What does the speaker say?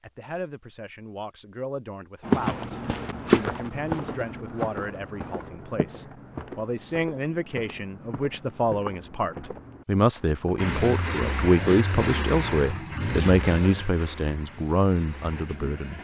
At the head of the procession walks a girl adorned with flowers, and her companions drenched with water at every halting place, while they sing an invocation of which the following is part. We must therefore import correct weeklies published elsewhere that make our newspaper stands groan under the burden.